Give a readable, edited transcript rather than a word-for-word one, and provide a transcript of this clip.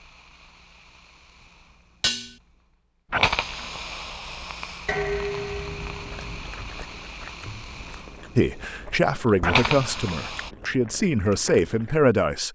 Chaffering with a customer. She had seen her safe in Paradise.